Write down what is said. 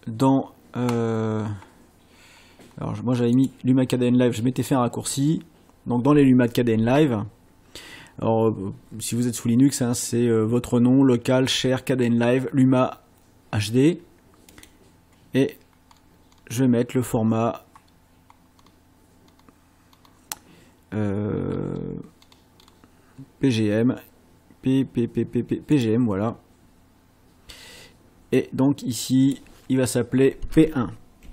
dans... alors moi j'avais mis Luma KDN Live, je m'étais fait un raccourci. Donc dans les Luma KDN Live, alors si vous êtes sous Linux, hein, c'est votre nom, local, share, KDN Live, Luma HD. Et je vais mettre le format PGM, PGM, voilà. Et donc ici, il va s'appeler P1.